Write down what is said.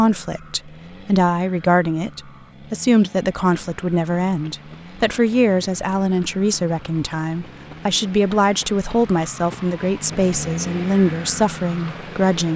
conflict, and I, regarding it, assumed that the conflict would never end, that for years, as Alan and Teresa reckoned time, I should be obliged to withhold myself from the great spaces and linger, suffering, grudging,